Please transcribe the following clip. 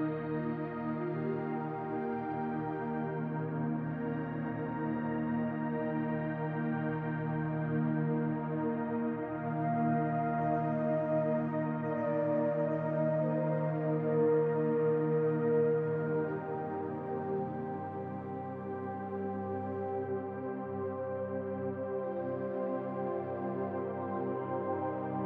(no speech)